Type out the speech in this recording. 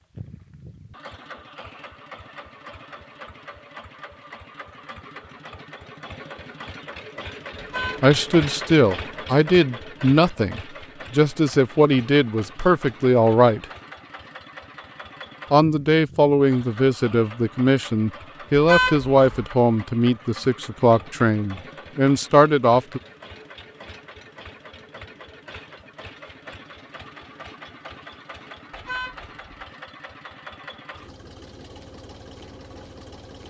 I stood still. I did nothing, just as if what he did was perfectly all right. On the day following the visit of the commission, he left his wife at home to meet the 6 o'clock train, and started off to...